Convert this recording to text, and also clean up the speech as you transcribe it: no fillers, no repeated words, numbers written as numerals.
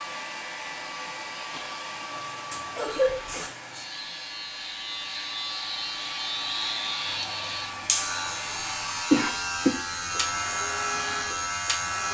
(no speech)